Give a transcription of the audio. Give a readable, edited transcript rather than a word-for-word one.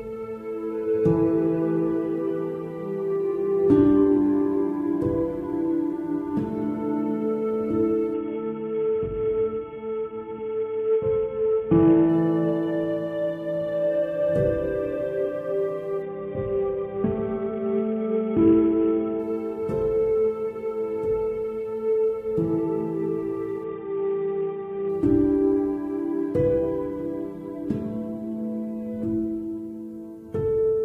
(no speech)